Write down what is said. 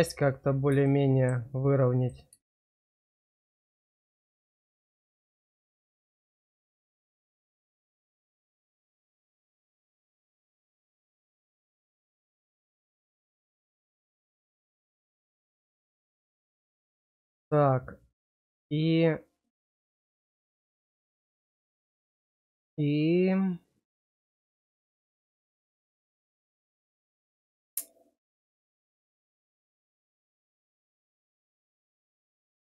как-то более-менее выровнять. Так, и